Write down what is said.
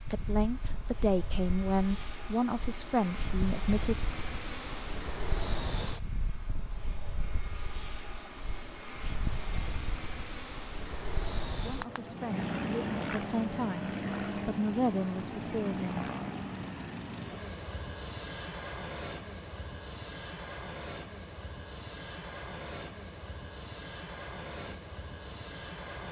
At length a day came when, one of his friends being admitted had risen at the same time, but Noureddin was before him.